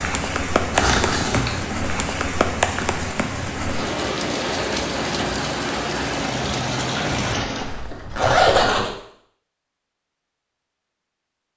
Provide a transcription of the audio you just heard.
(no speech)